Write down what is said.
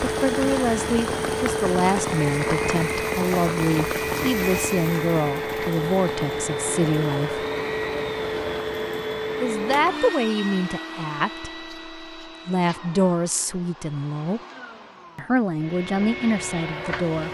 But Gregory Leslie was the last man to tempt a lovely, heedless young girl to the vortex of city life. "Is that the way you mean to act?" laughed Doris, sweet and low, her language on the inner side of the door.